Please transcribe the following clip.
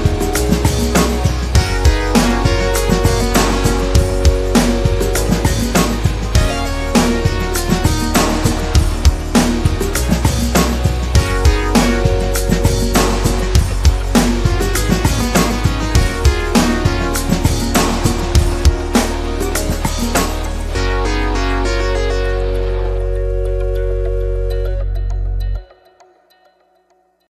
(no speech)